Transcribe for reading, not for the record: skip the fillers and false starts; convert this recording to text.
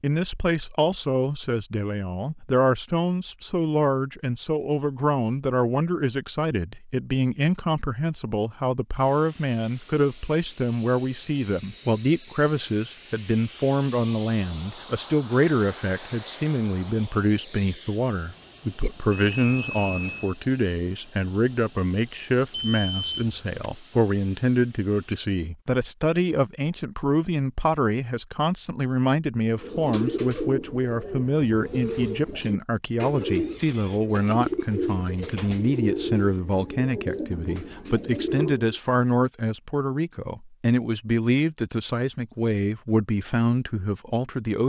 "In this place also," says De Leon, "there are stones so large and so overgrown that our wonder is excited, it being incomprehensible how the power of man could have placed them where we see them, while deep crevices had been formed on the land. A still greater effect had seemingly been produced beneath the water. We put provisions on for 2 days, and rigged up a makeshift mast and sail, for we intended to go to sea." That a study of ancient Peruvian pottery has constantly reminded me of forms with which we are familiar in Egyptian archæology. Sea level were not confined to the immediate center of the volcanic activity, but extended as far north as Puerto Rico, and it was believed that the seismic wave would be found to have altered the